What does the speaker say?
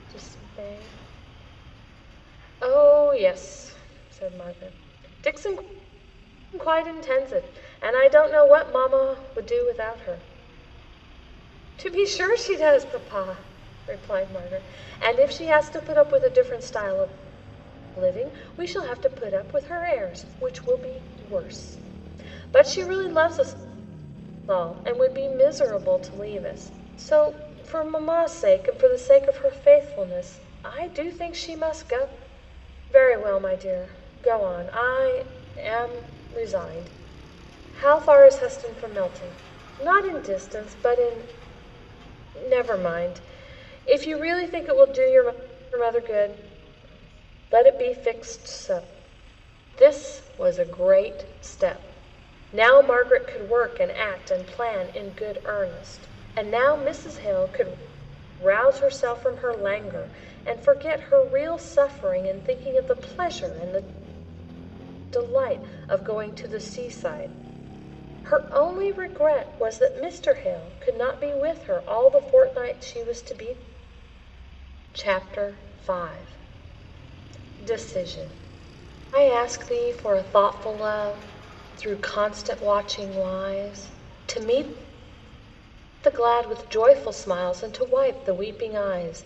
Despair. "Oh, yes," said Margaret. "Dick's quite intense, and I don't know what Mamma would do without her." "To be sure she does, Papa," replied Margaret. "And if she has to put up with a different style of living, we shall have to put up with her airs, which will be worse. But she really loves us all, and would be miserable to leave us. So, for Mamma's sake, and for the sake of her faithfulness, I do think she must go." "Very well, my dear. Go on. I am resigned. How far is Heston from Melton?" "Not in distance, but in... Never mind. If you really think it will do your mother good, let it be fixed so." This was a great step. Now Margaret could work and act and plan in good earnest. And now Mrs. Hale could rouse herself from her languor and forget her real suffering in thinking of the pleasure and the delight of going to the seaside. Her only regret was that Mr. Hale could not be with her all the fortnight she was to be. Chapter 5. Decision. I ask thee for a thoughtful love, through constant watching wise, to meet the glad with joyful smiles, and to wipe the weeping eyes.